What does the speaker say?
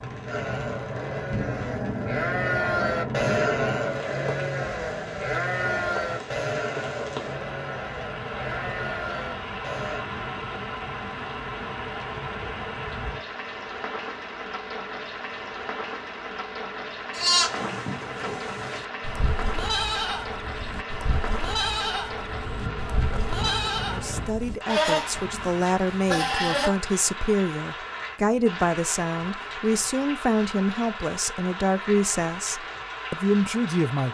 Studied efforts which the latter made to affront his superior, guided by the sound, we soon found him helpless in a dark recess. The entreaty of my